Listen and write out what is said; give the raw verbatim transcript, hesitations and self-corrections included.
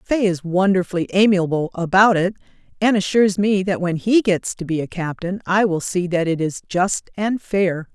Faye is wonderfully amiable about it and assures me that when he gets to be a captain, I will see that it is just and fair.